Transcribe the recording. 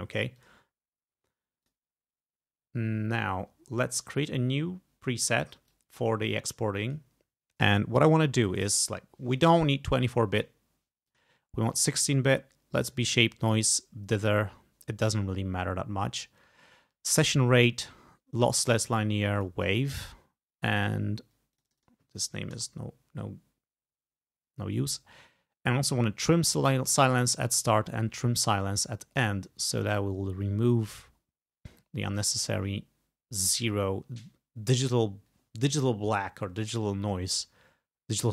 okay? Now, let's create a new preset for the exporting. And what I want to do is, like, we don't need 24-bit. We want 16-bit. Let's be shape noise dither. It doesn't really matter that much. Session rate, lossless linear wave, and this name is no use. And I also want to trim silence at start and trim silence at end, so that we will remove the unnecessary zero digital black or digital noise, digital